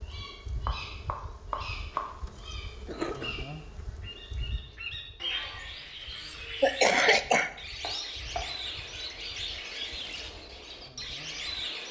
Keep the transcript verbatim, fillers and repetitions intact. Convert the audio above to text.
Mhm. Mhm.